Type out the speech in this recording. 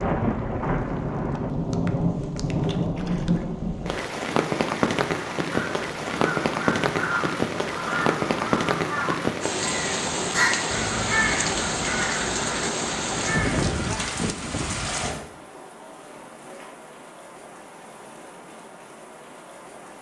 (no speech)